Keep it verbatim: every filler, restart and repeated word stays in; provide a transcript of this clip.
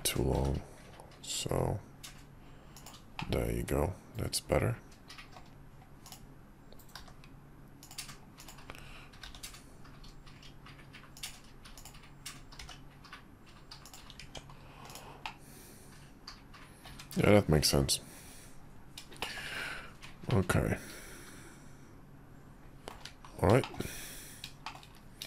too long. So there you go. That's better. Yeah, that makes sense. Okay. All right.